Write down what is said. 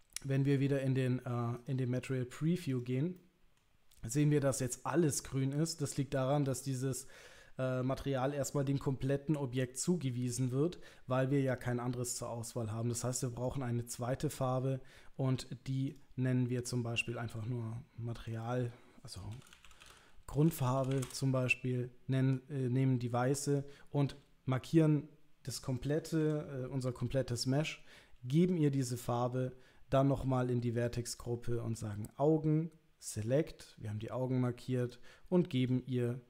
wenn wir wieder in den Material Preview gehen, sehen wir, dass jetzt alles grün ist. Das liegt daran, dass dieses Material erstmal dem kompletten Objekt zugewiesen wird, weil wir ja kein anderes zur Auswahl haben. Das heißt, wir brauchen eine zweite Farbe und die nennen wir zum Beispiel einfach nur Material, also Grundfarbe zum Beispiel, nehmen die weiße und markieren das komplette, unser komplettes Mesh, geben ihr diese Farbe, dann nochmal in die Vertex-Gruppe und sagen Augen, Select, wir haben die Augen markiert und geben ihr